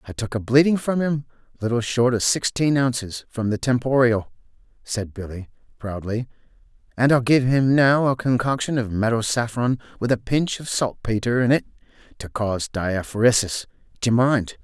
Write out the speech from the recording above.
I took a bleeding from him, little short of 16 ounces from the temporal," said Billy, proudly, "and I'll give him now a concoction of meadow saffron with a pinch of saltpeter in it to cause diaphoresis. D'ye mind?"